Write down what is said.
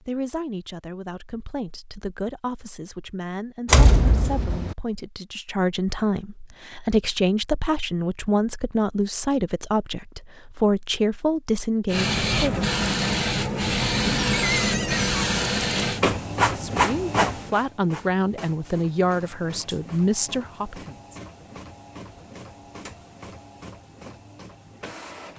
They resign each other without complaint to the good offices which man and Satan have severally appointed to discharge in time, and exchange the passion which once could not lose sight of its object for a cheerful, disengaged table. Spring fell flat on the ground, and within a yard of her stood Mr. Hopkins.